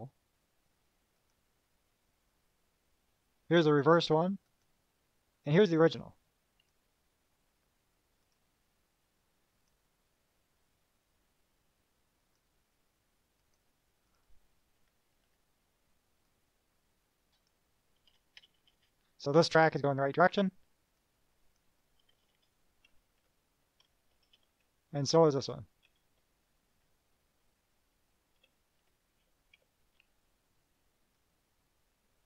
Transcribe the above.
Here's the reversed one, and here's the original. So this track is going the right direction, and so is this one.